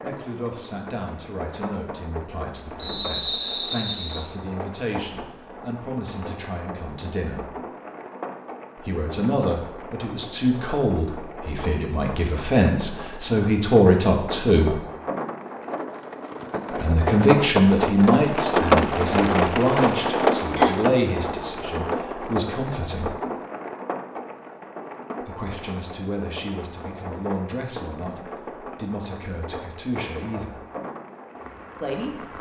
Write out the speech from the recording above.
Nekhludoff sat down to write a note in reply to the princess, thanking her for the invitation and promising to try and come to dinner. He wrote another, but it was too cold. He feared it might give offence, so he tore it up too. And the conviction that he might, and was even obliged to, delay his decision was comforting. The question as to whether she was to become a laundress or not did not occur to Katusha either. Lady,